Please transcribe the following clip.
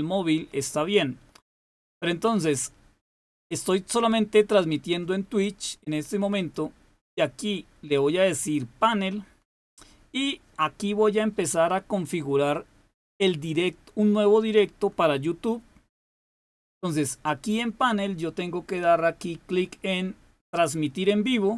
móvil está bien. Pero entonces, estoy solamente transmitiendo en Twitch en este momento. Y aquí le voy a decir panel. Y aquí voy a empezar a configurar un nuevo directo para YouTube. Entonces aquí en panel yo tengo que dar aquí clic en transmitir en vivo.